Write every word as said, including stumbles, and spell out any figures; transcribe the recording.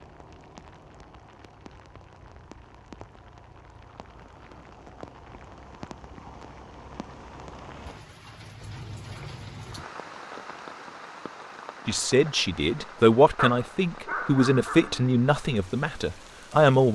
She said she did, though what can I think, who was in a fit and knew nothing of the matter? I am always